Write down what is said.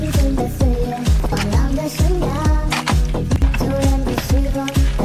(no speech)